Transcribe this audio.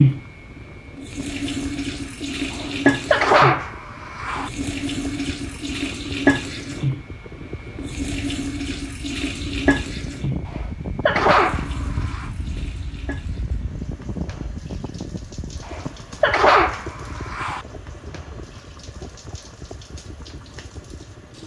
(no speech)